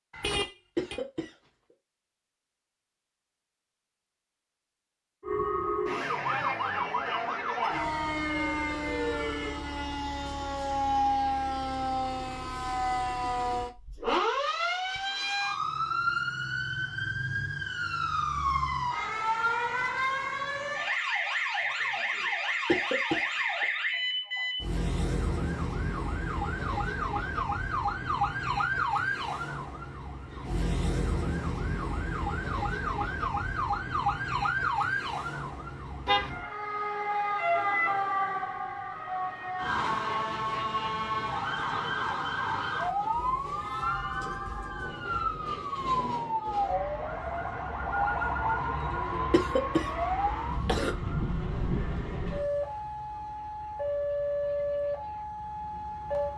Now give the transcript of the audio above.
(no speech)